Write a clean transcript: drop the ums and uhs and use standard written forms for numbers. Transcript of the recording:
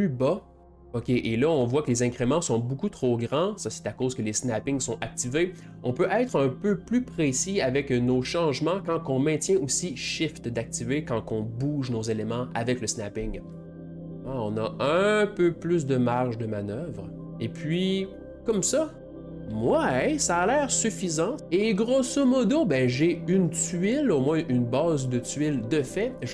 plus bas. OK, et là, on voit que les incréments sont beaucoup trop grands. Ça, c'est à cause que les snappings sont activés. On peut être un peu plus précis avec nos changements quand on maintient aussi Shift d'activer quand on bouge nos éléments avec le snapping. Ah, on a un peu plus de marge de manœuvre. Et puis, comme ça, ouais, ça a l'air suffisant. Et grosso modo, ben, j'ai une tuile, au moins une base de tuiles de fait.